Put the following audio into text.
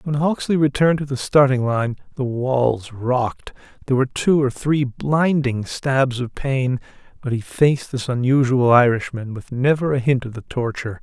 When Hawksley returned to the starting line, the walls rocked. There were 2 or 3 blinding stabs of pain, but he faced this unusual Irishman with never a hint of the torture.